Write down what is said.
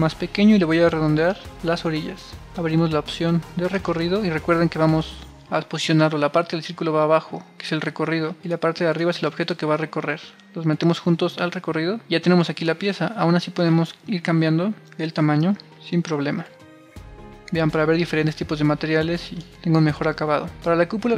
más pequeño y le voy a redondear las orillas. Abrimos la opción de recorrido y recuerden que vamos a posicionarlo. La parte del círculo va abajo, que es el recorrido, y la parte de arriba es el objeto que va a recorrer. Los metemos juntos al recorrido. Ya tenemos aquí la pieza. Aún así podemos ir cambiando el tamaño sin problema. Vean, para ver diferentes tipos de materiales y tengo un mejor acabado. Para la cúpula